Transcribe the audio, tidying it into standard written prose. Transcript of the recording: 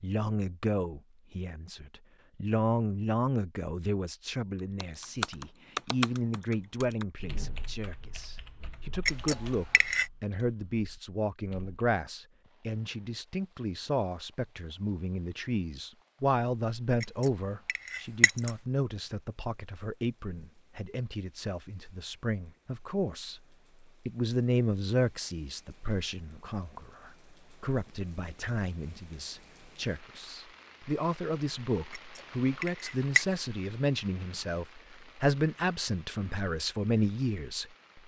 "Long ago," he answered. "Long, long ago there was trouble in their city, even in the great dwelling place of Cherkis." He took a good look, and heard the beasts walking on the grass, and she distinctly saw spectres moving in the trees. While thus bent over, she did not notice that the pocket of her apron had emptied itself into the spring. Of course, it was the name of Xerxes, the Persian conqueror, corrupted by time into this Cherkis. The author of this book, who regrets the necessity of mentioning himself, has been absent from Paris for many years.